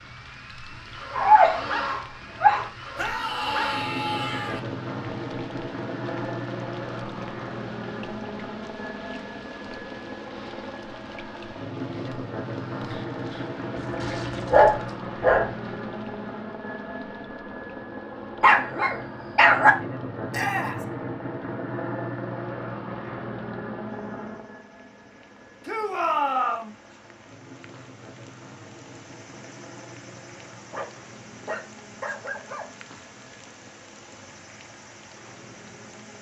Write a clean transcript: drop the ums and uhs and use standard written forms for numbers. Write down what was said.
(no speech)